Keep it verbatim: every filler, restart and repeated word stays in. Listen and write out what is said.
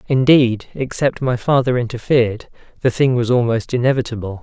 Indeed, except my father interfered, the thing was almost inevitable.